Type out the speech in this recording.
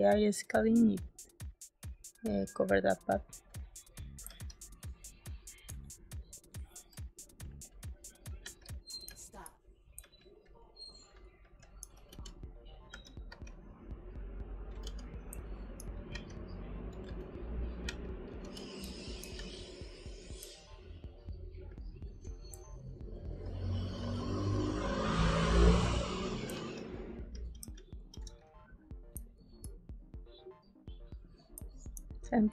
I scaling it, cover that path.